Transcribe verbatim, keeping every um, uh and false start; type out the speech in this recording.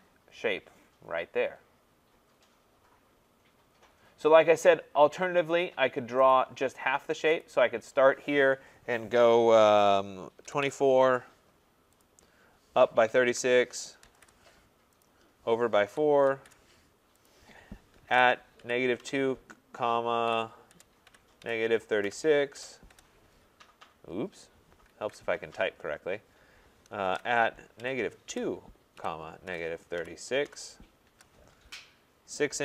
shape right there. So like I said, alternatively, I could draw just half the shape. So I could start here and go um, twenty-four up by thirty-six, over by four, at negative two, comma, negative thirty-six. Oops, helps if I can type correctly. Uh, at negative two, comma, negative thirty-six. Six